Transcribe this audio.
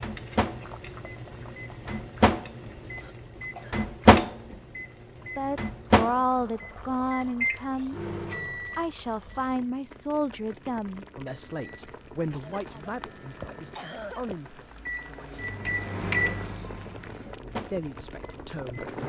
But for all that's gone and come, I shall find my soldier dumb. On their slates, when the white rabbit is very respected tone.